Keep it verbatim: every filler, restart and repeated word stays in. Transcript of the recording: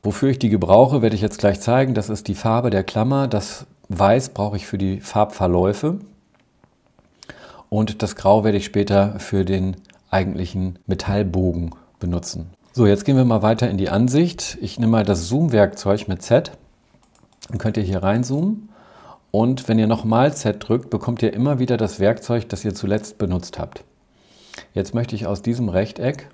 Wofür ich die gebrauche, werde ich jetzt gleich zeigen. Das ist die Farbe der Klammer. Das Weiß brauche ich für die Farbverläufe und das Grau werde ich später für den eigentlichen Metallbogen benutzen. So, jetzt gehen wir mal weiter in die Ansicht. Ich nehme mal das Zoom-Werkzeug mit Z. Dann könnt ihr hier reinzoomen und wenn ihr nochmal Z drückt, bekommt ihr immer wieder das Werkzeug, das ihr zuletzt benutzt habt. Jetzt möchte ich aus diesem Rechteck